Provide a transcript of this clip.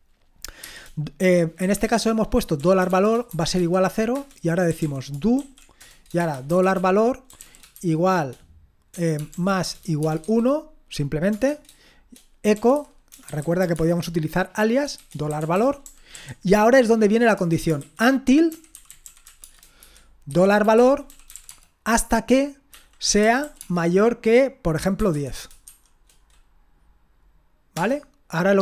En este caso hemos puesto $valor va a ser igual a 0 y ahora decimos do y ahora $valor igual más igual 1 simplemente echo, recuerda que podíamos utilizar alias $valor y ahora es donde viene la condición until $valor hasta que sea mayor que, por ejemplo, 10, ¿vale? Ahora lo